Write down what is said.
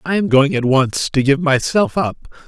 I am going at once to give myself up